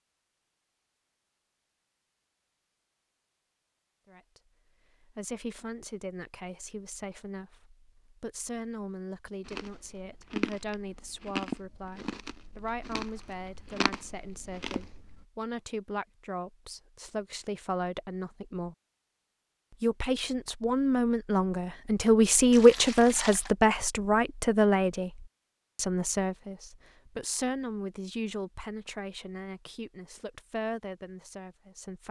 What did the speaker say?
threat. As if he fancied in that case he was safe enough. But Sir Norman luckily did not see it, and heard only the suave reply. The right arm was bared, the lancet inserted. 1 or 2 black drops sluggishly followed, and nothing more. Your patience 1 moment longer, until we see which of us has the best right to the lady. On the surface, but Sir Norman with his usual penetration and acuteness looked further than the surface, and